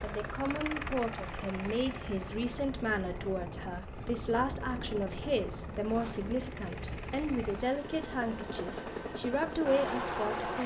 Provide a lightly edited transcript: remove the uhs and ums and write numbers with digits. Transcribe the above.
but the common thought of him made his recent manner towards her, this last action of his, the more significant. And with a delicate handkerchief she rubbed away a spot